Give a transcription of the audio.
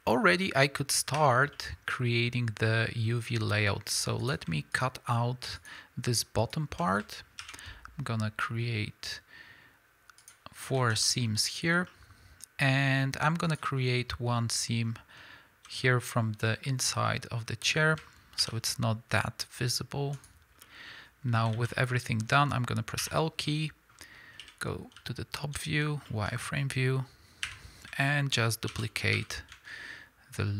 already I could start creating the UV layout. So let me cut out this bottom part. I'm gonna create 4 seams here, and I'm gonna create 1 seam here from the inside of the chair, so it's not that visible. Now with everything done, I'm gonna press L key, go to the top view, wireframe view, and just duplicate the